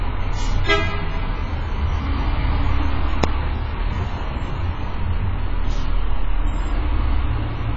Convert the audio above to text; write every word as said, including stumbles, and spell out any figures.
(no speech)